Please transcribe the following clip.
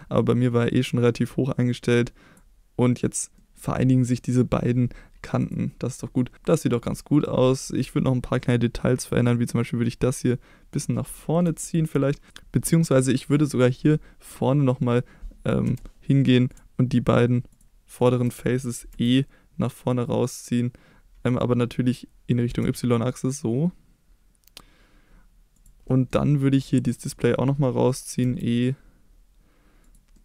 aber bei mir war er schon relativ hoch eingestellt und jetzt vereinigen sich diese beiden Kanten. Das ist doch gut. Das sieht doch ganz gut aus. Ich würde noch ein paar kleine Details verändern, wie zum Beispiel würde ich das hier ein bisschen nach vorne ziehen vielleicht, beziehungsweise ich würde sogar hier vorne nochmal hingehen und die beiden vorderen Faces nach vorne rausziehen, aber natürlich in Richtung Y-Achse so. Und dann würde ich hier dieses Display auch nochmal rausziehen,